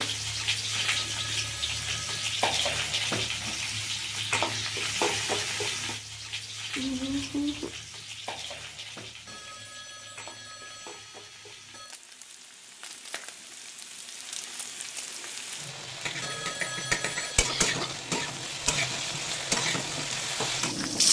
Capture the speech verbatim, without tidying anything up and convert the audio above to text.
(no speech)